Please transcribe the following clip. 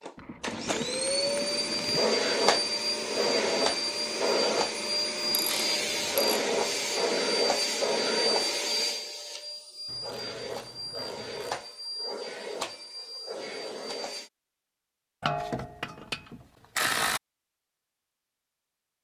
(no speech)